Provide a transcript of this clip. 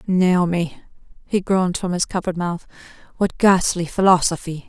"Naomi," he groaned from his covered mouth, "what ghastly philosophy!